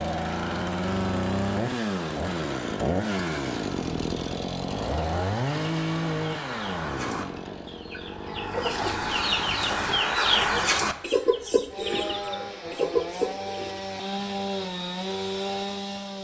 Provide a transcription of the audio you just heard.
(no speech)